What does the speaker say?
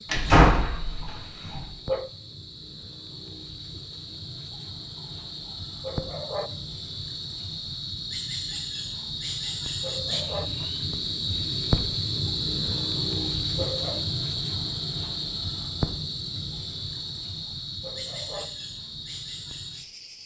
(no speech)